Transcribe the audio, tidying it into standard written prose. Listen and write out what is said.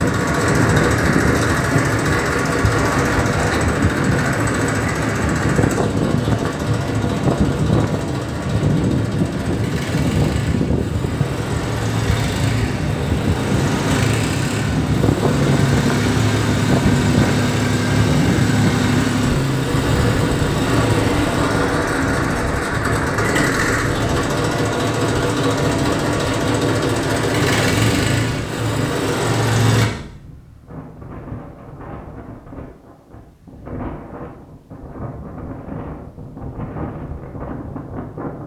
(no speech)